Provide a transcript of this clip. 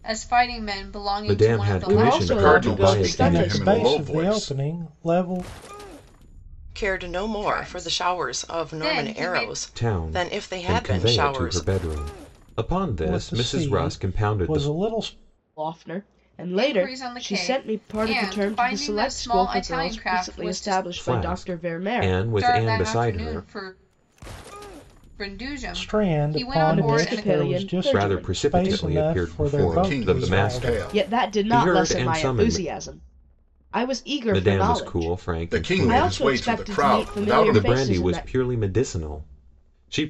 as fighting men belonging to one of the last to buy a space of the opening level. Cared no more for the showers of Norman arrows than if they had been showers. To her bedroom. Upon this, Mrs. Rusk impounded was a little Loeffner, and later she sent me part of the term to the select school for girls recently established by Dr. Vermeer. And with Anne beside her, Strand upon which there was just rather precipitately appeared before the master. Yet that did not lessen my enthusiasm. I was eager for knowledge. Madame was cool, frank, and king I also expected to meet familiar faces. The brandy was purely medicinal. She